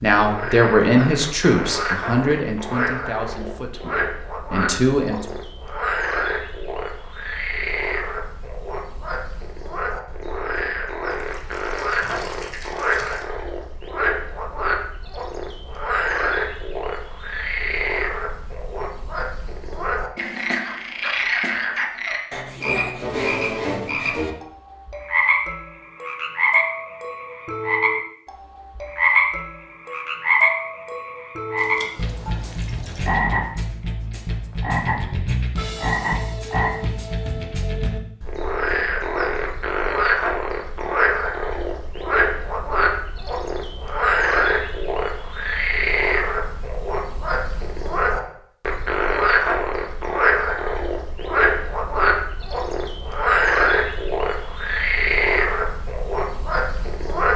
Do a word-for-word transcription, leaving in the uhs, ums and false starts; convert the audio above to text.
Now there were in his troops a hundred and twenty thousand footmen, and two and twenty.